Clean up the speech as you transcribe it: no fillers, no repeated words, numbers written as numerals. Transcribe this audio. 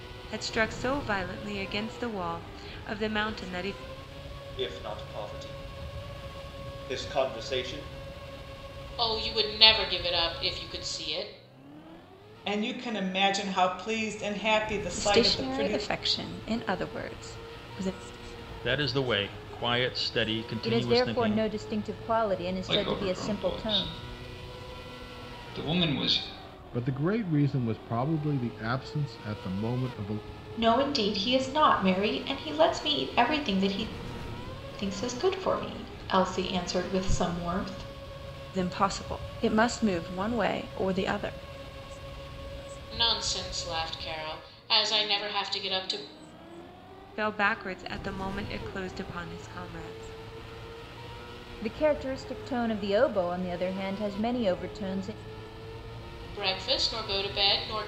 had struck so violently against the wall of the mountain that if not poverty, this conversation. Oh, you would never give it up if you could see it. And you can imagine how pleased and happy the sight of the pretty affection, in other words, was it. That is the way. Quiet, steady, continuous thinking. It is therefore no distinctive quality and is said to be a simple tone. The woman was. But the great reason was probably the absence at the moment of a. No, indeed, he is not, Mary, and he lets me eat everything that he thinks is good for me, Elsie answered with some warmth. Impossible. It must move one way or the other. Nonsense, laughed Carol, as I never have to get up to. Fell backwards at the moment it closed upon his comrades. The characteristic tone of the oboe, on the other hand, has many overtones. Breakfast, nor go to bed, nor